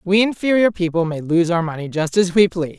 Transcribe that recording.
We inferior people may lose our money just as we please.